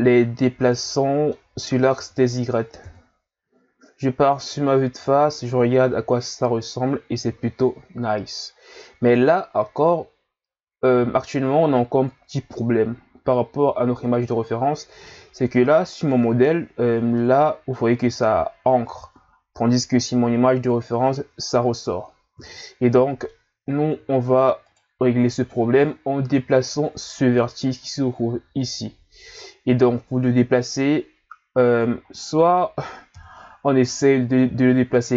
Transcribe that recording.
les déplaçant sur l'axe des Y. Je pars sur ma vue de face, je regarde à quoi ça ressemble et c'est plutôt nice. Mais là encore, actuellement on a encore un petit problème par rapport à notre image de référence. C'est que là sur mon modèle, là vous voyez que ça ancre. Tandis que sur mon image de référence, ça ressort. Et donc, nous, on va régler ce problème en déplaçant ce vertige qui se trouve ici. Et donc, pour le déplacer, soit on essaie de le déplacer